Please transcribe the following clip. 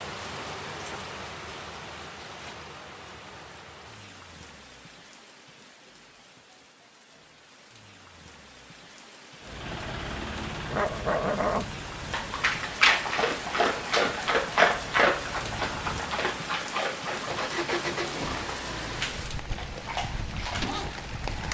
(no speech)